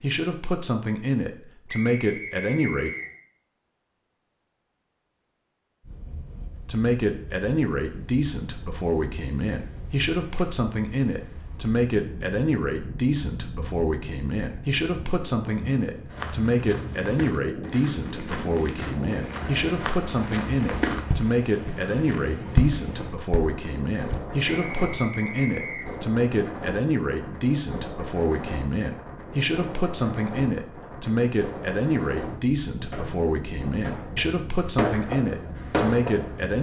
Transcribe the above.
He should have put something in it to make it, at any rate, decent before we came in. He should have put something in it to make it, at any rate, decent before we came in. He should have put something in it to make it, at any rate, decent before we came in. He should have put something in it to make it, at any rate, decent before we came in. He should have put something in it to make it, at any rate, decent before we came in. He should have put something in it to make it, at any rate, decent before we came in. He should have put something in it to make it, at any